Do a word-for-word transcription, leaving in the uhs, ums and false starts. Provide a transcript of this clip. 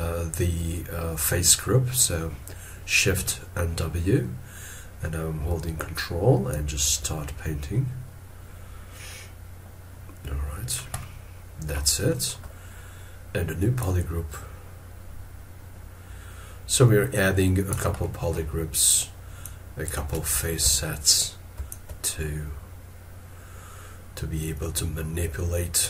uh, the uh, face group, so Shift and W, and now I'm holding Control and just start painting. Alright, that's it, and a new polygroup. So we're adding a couple polygroups, a couple face sets to to be able to manipulate